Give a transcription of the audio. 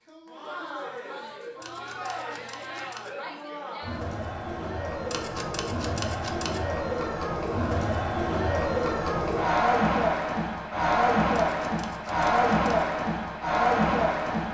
Come on.